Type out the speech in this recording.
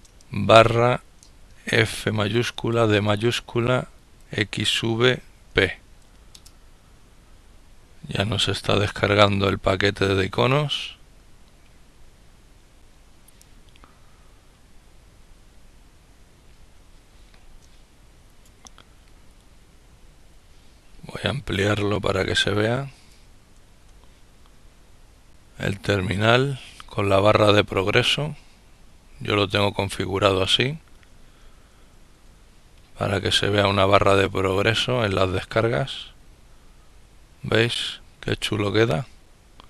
barra F mayúscula, D mayúscula, X sube P. Ya nos está descargando el paquete de iconos. Voy a ampliarlo para que se vea. El terminal con la barra de progreso. Yo lo tengo configurado así, para que se vea una barra de progreso en las descargas. ¿Veis qué chulo queda?